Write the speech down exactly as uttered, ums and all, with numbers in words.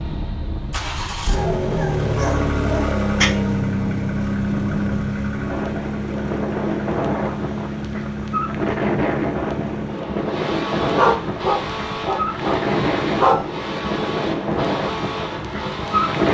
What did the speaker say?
(no speech)